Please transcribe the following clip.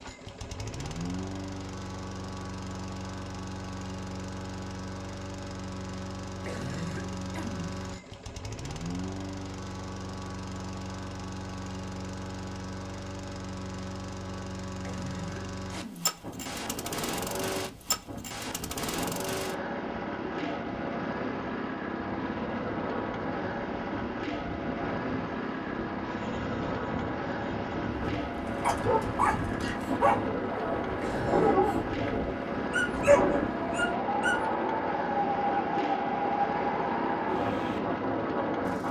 (no speech)